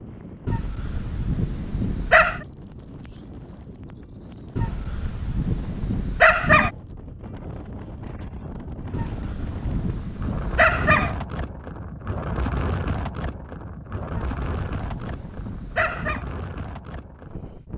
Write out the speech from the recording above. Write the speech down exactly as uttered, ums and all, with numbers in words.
(no speech)